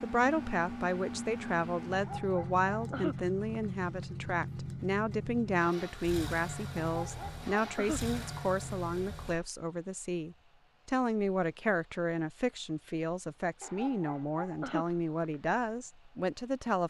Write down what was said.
The bridle path by which they traveled led through a wild and thinly inhabited tract, now dipping down between grassy hills, now tracing its course along the cliffs over the sea. Telling me what a character in a fiction feels affects me no more than telling me what he does. Went to the telephone.